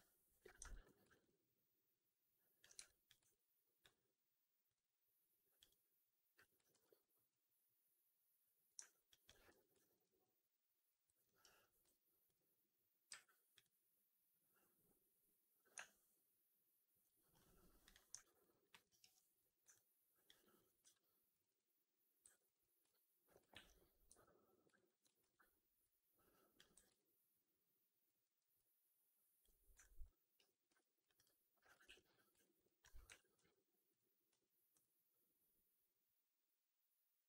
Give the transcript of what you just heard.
(no speech)